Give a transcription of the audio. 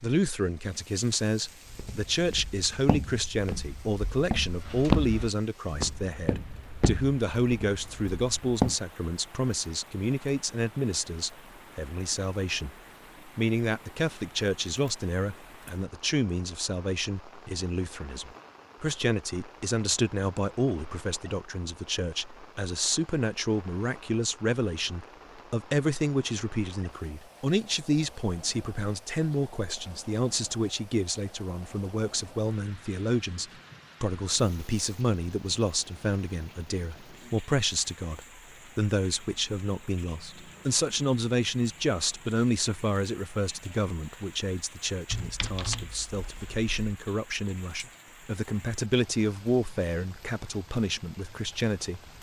The Lutheran Catechism says, "The Church is Holy Christianity, or the collection of all believers under Christ their head, to whom the Holy Ghost through the Gospels and Sacraments promises, communicates and administers heavenly salvation," meaning that the Catholic Church is lost in error and that the true means of salvation is in Lutheranism. Christianity is understood now by all who profess the doctrines of the Church as a supernatural, miraculous revelation of everything which is repeated in the Creed. On each of these points he propounds 10 more questions, the answers to which he gives later on from the works of well-known theologians. Prodigal son, the piece of money that was lost and found again, are dearer, more precious to God than those which have not been lost. And such an observation is just, but only so far as it refers to the government, which aids the Church in its task of stultification and corruption in Russia. Of the compatibility of warfare and capital punishment with Christianity,